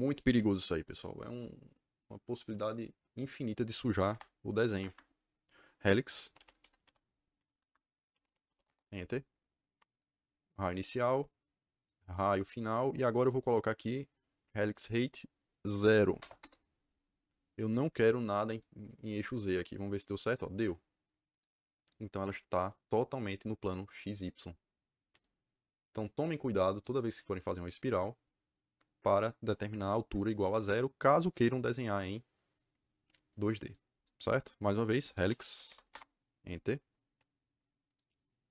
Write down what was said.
Muito perigoso isso aí, pessoal. É uma possibilidade infinita de sujar o desenho. Helix. Enter. Raio inicial. Raio final. E agora eu vou colocar aqui Helix Rate 0. Eu não quero nada em eixo Z aqui. Vamos ver se deu certo. Ó, deu. Então ela está totalmente no plano XY. Então tomem cuidado toda vez que forem fazer uma espiral para determinar a altura igual a 0, caso queiram desenhar em 2D. Certo? Mais uma vez, Helix. Enter.